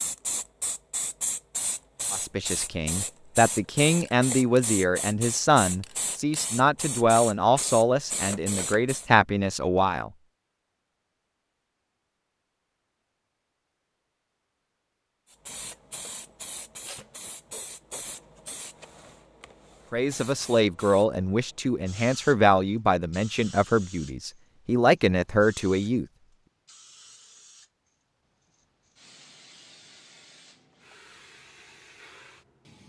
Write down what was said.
auspicious king, that the king and the wazir and his son ceased not to dwell in all solace and in the greatest happiness a while. Praise of a slave girl, and wished to enhance her value by the mention of her beauties. He likeneth her to a youth.